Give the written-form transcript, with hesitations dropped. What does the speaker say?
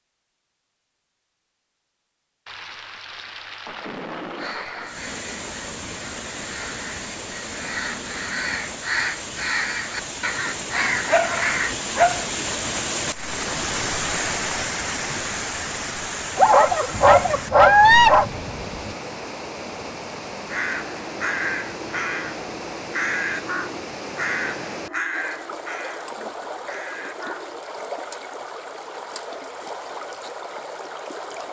(no speech)